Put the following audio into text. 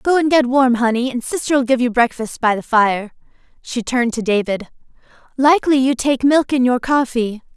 Go and get warm, honey, and sister'll give you breakfast by the fire. She turned to David. Likely you take milk in your coffee.